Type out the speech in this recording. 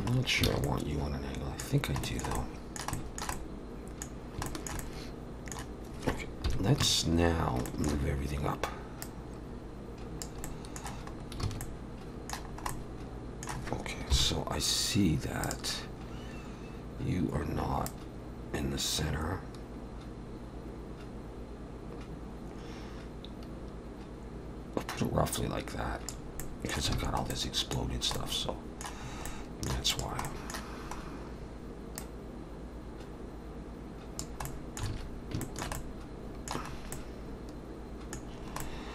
I'm not sure I want you on an angle. I think I do, though. Okay, let's now move everything up. Okay, so I see that you are not in the center. I'll put it roughly like that because I got all this exploded stuff, so that's why.